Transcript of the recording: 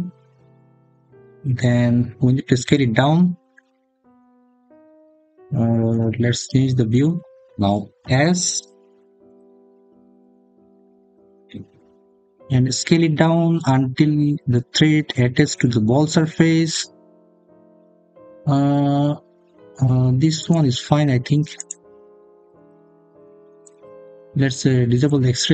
Then we need to scale it down. Let's change the view. Now S, and scale it down until the thread attached to the ball surface. This one is fine, I think. Let's disable the X-ray